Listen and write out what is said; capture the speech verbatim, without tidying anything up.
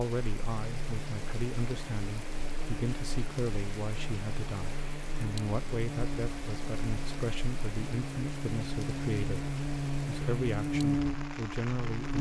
Already I, with my petty understanding, begin to see clearly why she had to die, and in what way that death was but an expression of the infinite goodness of the Creator, whose every action, though generally